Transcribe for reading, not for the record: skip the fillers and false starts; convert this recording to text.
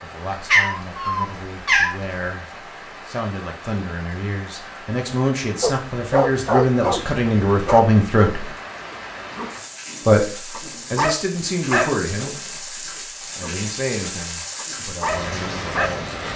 The wax time that permitted her to wear sounded like thunder in her ears. The next moment she had snapped with her fingers the ribbon that was cutting into her throbbing throat. But as this didn't seem to occur to him, I didn't say anything.